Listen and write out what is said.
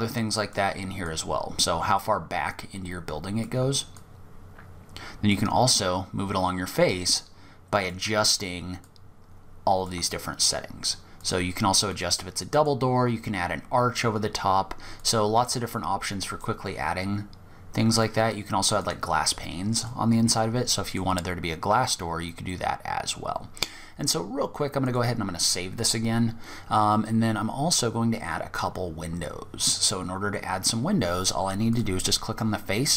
things like that in here as well. So how far back into your building it goes. Then you can also move it along your face by adjusting all of these different settings. So you can also adjust if it's a double door, you can add an arch over the top. So lots of different options for quickly adding things like that. You can also add like glass panes on the inside of it. So if you wanted there to be a glass door, you could do that as well. And so real quick, I'm going to go ahead and I'm going to save this again. And then I'm also going to add a couple windows. So in order to add some windows, all I need to do is just click on the face